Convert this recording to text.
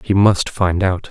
He must find out.